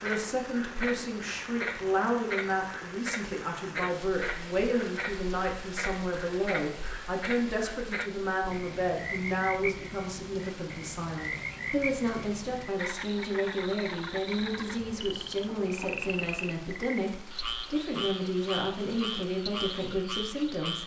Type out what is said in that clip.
For a second piercing shriek, louder than that recently uttered by Bert, wailing through the night from somewhere below, I turned desperately to the man on the bed, who now was become significantly silent. Who has not been struck by the strange irregularity that in a disease which generally sets in as an epidemic, different remedies are often indicated by different groups of symptoms?